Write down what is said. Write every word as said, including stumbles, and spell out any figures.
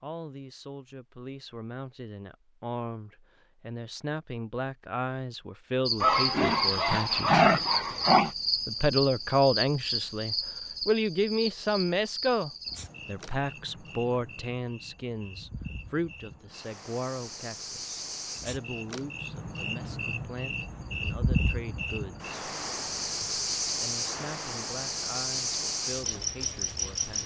All these soldier police were mounted and armed, and their snapping black eyes were filled with hatred for Apaches. The peddler called anxiously, "Will you give me some mezcal?" Their packs bore tanned skins, fruit of the saguaro cactus, edible roots of the mescal plant, and other trade goods. And their snapping black eyes were filled with hatred for Apaches.